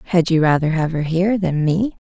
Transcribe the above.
Had you rather have her here than me?